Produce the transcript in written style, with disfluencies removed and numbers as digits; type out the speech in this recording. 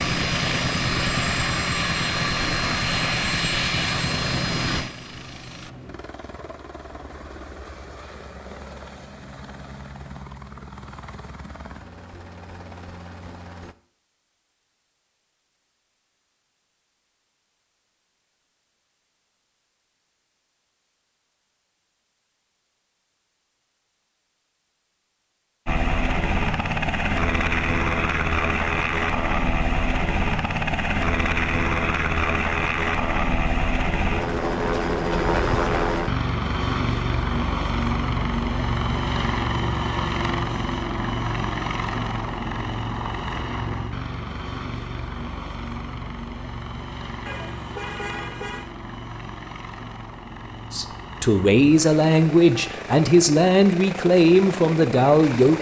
To raise a language and his land reclaim from the dull yoke